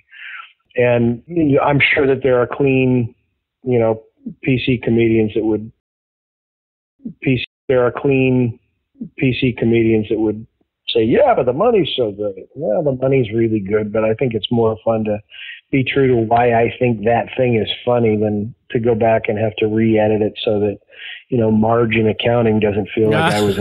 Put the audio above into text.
And I'm sure that there are clean, PC comedians that would say, yeah, but the money's so good. Well, the money's really good, but I think it's more fun to be true to why I think that thing is funny than to go back and have to re-edit it so that, margin accounting doesn't feel like I was